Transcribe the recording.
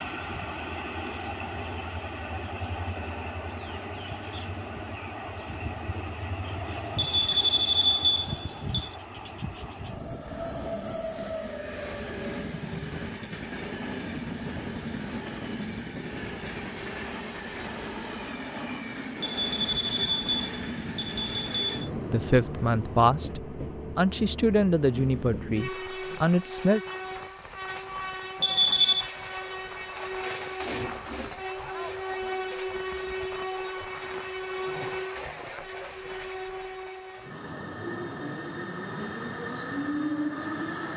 The 5th month passed, and she stood under the juniper tree, and it smelled.